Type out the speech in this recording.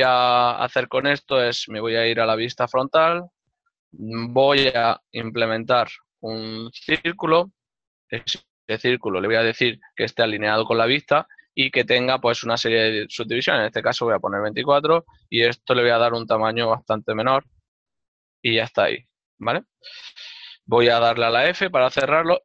a hacer con esto es, me voy a ir a la vista frontal, voy a implementar un círculo, ese círculo le voy a decir que esté alineado con la vista y que tenga pues una serie de subdivisiones. En este caso voy a poner 24 y esto le voy a dar un tamaño bastante menor y ya está ahí, ¿vale? Voy a darle a la F para cerrarlo